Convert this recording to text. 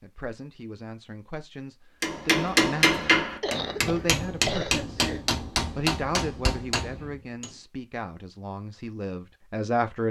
At present he was answering questions that did not matter, though they had a purpose. But he doubted whether he would ever again speak out as long as he lived, as after